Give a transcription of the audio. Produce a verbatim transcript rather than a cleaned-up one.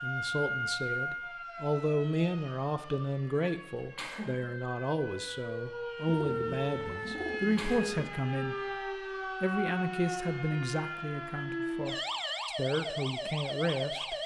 And the Sultan said, "Although men are often ungrateful, they are not always so, only the bad ones." The reports had come in. Every anarchist had been exactly accounted for. Spare till you can't rest.